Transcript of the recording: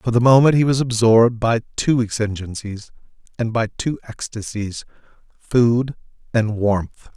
For the moment he was absorbed by two exigencies and by two ecstasies, food and warmth.